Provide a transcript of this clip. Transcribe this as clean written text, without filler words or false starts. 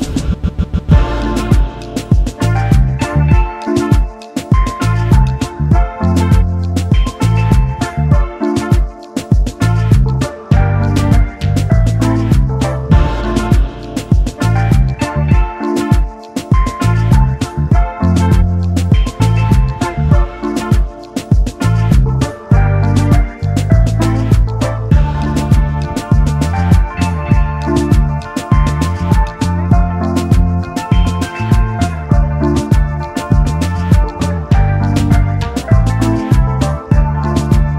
(no speech)